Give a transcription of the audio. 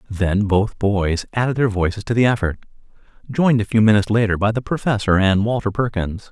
Then both boys added their voices to the effort, joined a few minutes later by the professor and Walter Perkins.